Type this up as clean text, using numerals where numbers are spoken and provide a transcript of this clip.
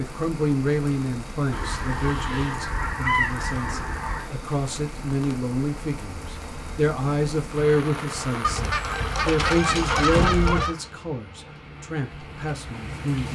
Crumbling railing and planks, the bridge leads into the sunset. Across it, many lonely figures, their eyes aflare with the sunset, their faces glowing with its colors, tramped past me through